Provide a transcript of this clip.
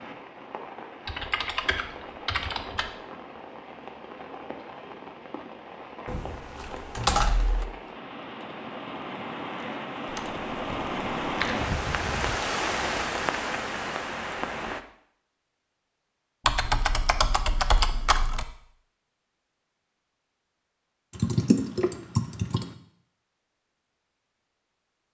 (no speech)